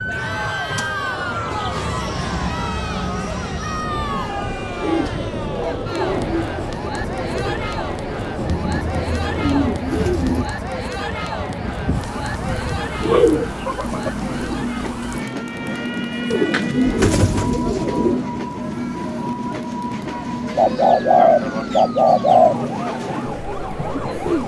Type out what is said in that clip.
(no speech)